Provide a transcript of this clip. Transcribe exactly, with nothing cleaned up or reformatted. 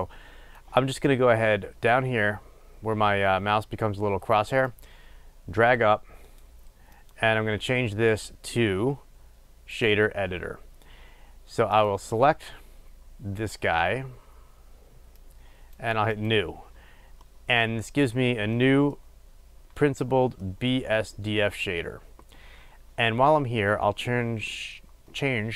I'm just going to go ahead down here where my uh, mouse becomes a little crosshair, drag up, and I'm going to change this to shader editor. So I will select this guy and I'll hit new, and this gives me a new principled B S D F shader. And while I'm here, I'll change change